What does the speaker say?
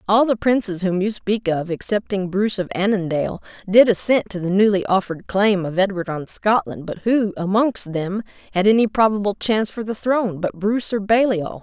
All the princes whom you speak of, excepting Bruce of Annandale, did assent to the newly offered claim of Edward on Scotland, but who, amongst them, had any probable chance for the throne but Bruce or Baliol?